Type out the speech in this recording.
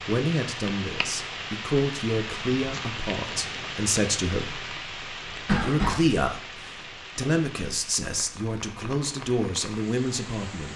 When he had done this, he called Euryclea apart and said to her, "Euryclea, Telemachus says you are to close the doors of the women's apartment